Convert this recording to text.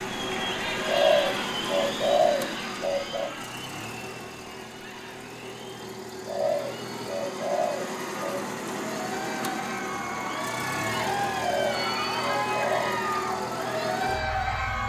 (no speech)